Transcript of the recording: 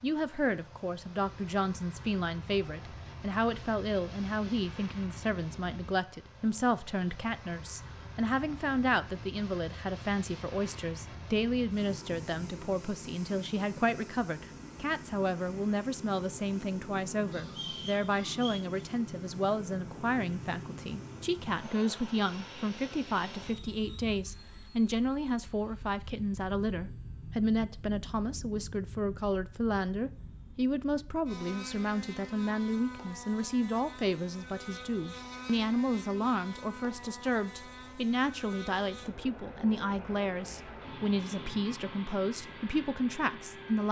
You have heard, of course, of Dr. Johnson's feline favourite, and how it fell ill, and how he, thinking the servants might neglect it, himself turned cat nurse, and having found out that the invalid had a fancy for oysters, daily administered them to poor pussy until she had quite recovered. Cats, however, will never smell the same thing twice over, thereby showing a retentive as well as an acquiring faculty. Gee-cat goes with young from 55 to 58 days, and generally has 4 or 5 kittens at a litter. Had Minette been a Thomas, a whiskered fur-collared Philander, he would most probably have surmounted that unmanly weakness, and received all favours as but his due. When the animal is alarmed, or first disturbed, it naturally dilates the pupil, and the eye glares. When it is appeased or composed, the pupil contracts, and the